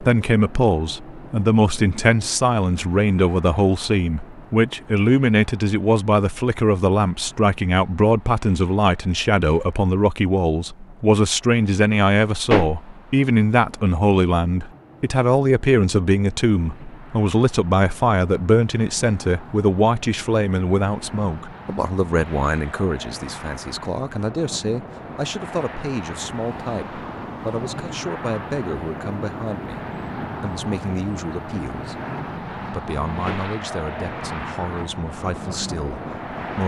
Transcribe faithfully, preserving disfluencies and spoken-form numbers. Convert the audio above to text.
Then came a pause, and the most intense silence reigned over the whole scene, which, illuminated as it was by the flicker of the lamps striking out broad patterns of light and shadow upon the rocky walls, was as strange as any I ever saw. Even in that unholy land, it had all the appearance of being a tomb, and was lit up by a fire that burnt in its centre with a whitish flame and without smoke. A bottle of red wine encourages these fancies, Clark, and I dare say I should have thought a page of small type, but I was cut short by a beggar who had come behind me, and was making the usual appeals. But beyond my knowledge there are depths and horrors more frightful still, more